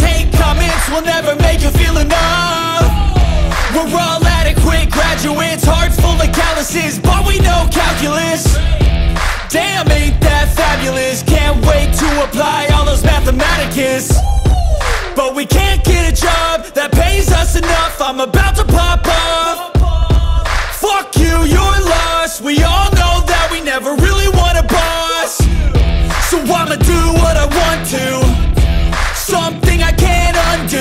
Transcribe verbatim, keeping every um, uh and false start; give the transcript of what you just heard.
Hate comments will never make you feel enough. We're all adequate graduates, heart full of calluses, but we know calculus. Damn, ain't that fabulous? Can't wait to apply all those mathematicus. But we can't get a job that pays us enough. I'm about to pop off. Fuck you, you're lost. We all know that we never really want a boss. So I'ma do what I want to, something I can't undo.